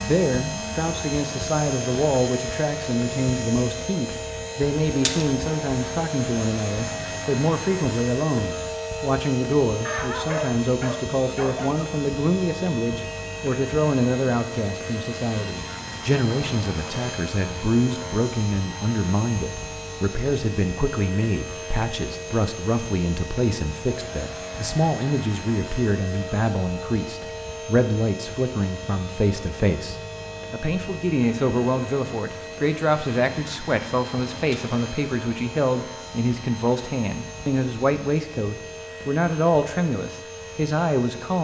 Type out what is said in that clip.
There, crouched against the side of the wall which attracts and retains the most heat, they may be seen sometimes talking to one another, but more frequently alone, watching the door, which sometimes opens to call forth one from the gloomy assemblage, or to throw in another outcast from society. Generations of attackers had bruised, broken, and undermined it. Repairs had been quickly made, patches thrust roughly into place and fixed there. The small images reappeared and the babble increased, red lights flickering from face to face. A painful giddiness overwhelmed Villefort. Great drops of acrid sweat fell from his face upon the papers which he held in his convulsed hand. His white waistcoat were not at all tremulous. His eye was calm.